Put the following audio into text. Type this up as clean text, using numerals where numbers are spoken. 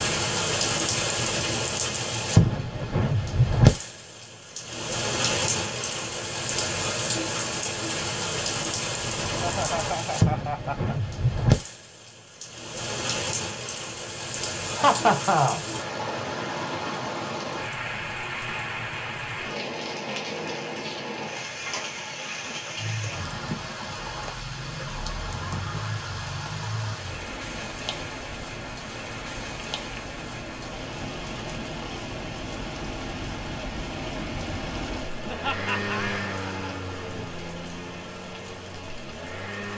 Ha ha ha!